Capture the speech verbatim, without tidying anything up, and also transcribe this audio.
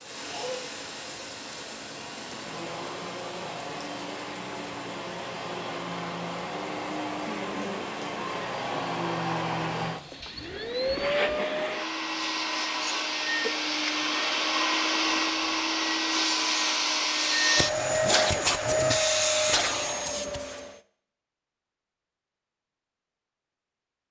(no speech)